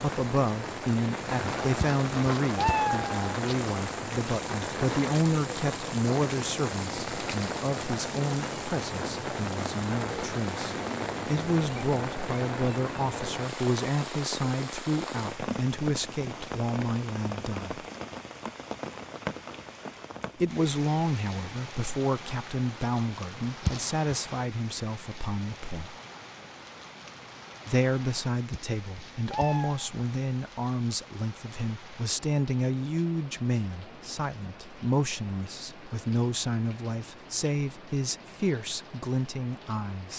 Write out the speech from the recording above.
Up above, in an attic, they found Marie, the elderly wife of the butler. But the owner kept no other servants, and of his own presence there was no trace. It was brought by a brother officer who was at his side throughout, and who escaped while my lad died. It was long, however, before Captain Baumgarten had satisfied himself upon the point. There beside the table, and almost within arm's length of him, was standing a huge man, silent, motionless, with no sign of life save his fierce, glinting eyes.